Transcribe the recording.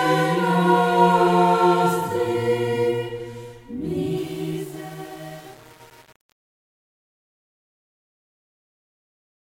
(no speech)